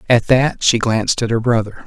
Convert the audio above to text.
At that, she glanced at her brother.